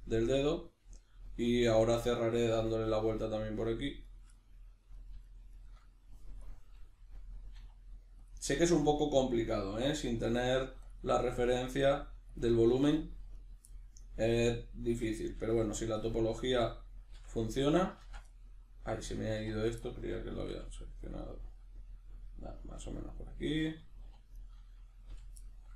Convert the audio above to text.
del dedo. Y ahora cerraré dándole la vuelta también por aquí. Sé que es un poco complicado, sin tener la referencia del volumen es difícil, pero bueno, si la topología funciona. Ay, se me ha ido esto, creía que lo había seleccionado. Nada, más o menos por aquí.